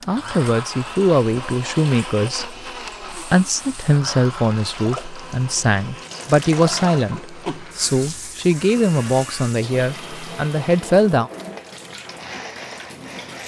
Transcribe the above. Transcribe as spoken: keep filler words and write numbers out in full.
Afterwards, he flew away to a shoemaker's and set himself on his roof and sang. But he was silent. So she gave him a box on the ear and the head fell down.